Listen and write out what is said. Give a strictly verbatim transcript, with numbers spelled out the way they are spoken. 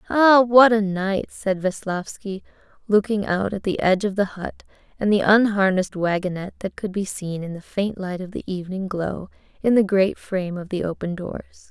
"Ah, what a night!" said Veslovsky, looking out at the edge of the hut and the unharnessed wagonette that could be seen in the faint light of the evening glow in the great frame of the open doors.